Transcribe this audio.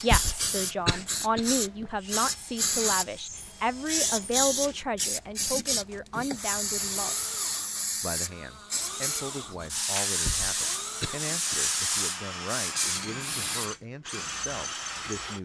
Yes, Sir John, on me you have not ceased to lavish every available treasure and token of your unbounded love. By the hand, and told his wife all that had happened, and asked her if he had done right in giving to her and to himself this new